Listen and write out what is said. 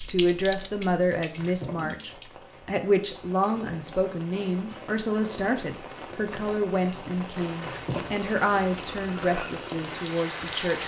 to address the mother as Miss March, at which long unspoken name Ursula started, her color went and came, and her eyes turned restlessly towards the church